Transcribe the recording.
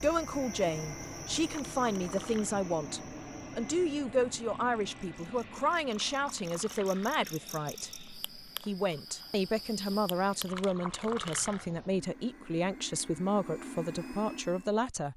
Go and call Jane. She can find me the things I want. And do you go to your Irish people who are crying and shouting as if they were mad with fright." He went. He beckoned her mother out of the room and told her something that made her equally anxious with Margaret for the departure of the latter.